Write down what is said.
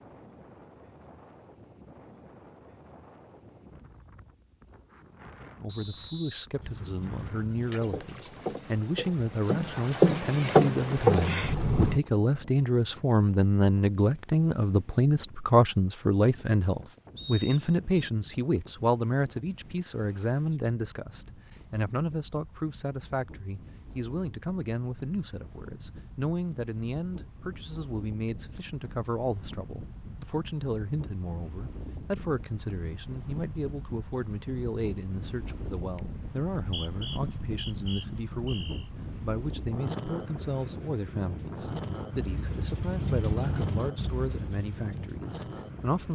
over the foolish skepticism of her near relatives, and wishing that the rationalist tendencies of the time would take a less dangerous form than the neglecting of the plainest precautions for life and health. With infinite patience he waits while the merits of each piece are examined and discussed, and if none of his stock proves satisfactory, he is willing to come again with a new set of words, knowing that in the end purchases will be made sufficient to cover all his trouble. The fortune-teller hinted, moreover, that for a consideration he might be able to afford material aid in the search for the well. There are, however, occupations in the city for women, by which they may support themselves or their families. Cities is surprised by the lack of large stores and manufactories, and often